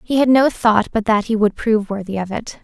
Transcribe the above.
He had no thought but that he would prove worthy of it.